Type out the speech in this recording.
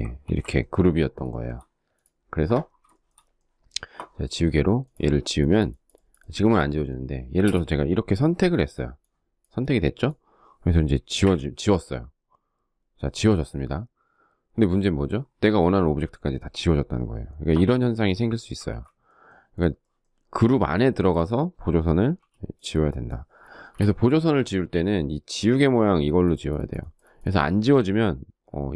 이렇게 그룹이었던 거예요. 그래서 지우개로 얘를 지우면 지금은 안 지워지는데, 예를 들어서 제가 이렇게 선택을 했어요. 선택이 됐죠? 그래서 이제 지웠어요. 자, 지워졌습니다. 근데 문제는 뭐죠? 내가 원하는 오브젝트까지 다 지워졌다는 거예요. 그러니까 이런 현상이 생길 수 있어요. 그러니까 그룹 안에 들어가서 보조선을 지워야 된다. 그래서 보조선을 지울 때는 이 지우개 모양 이걸로 지워야 돼요. 그래서 안 지워지면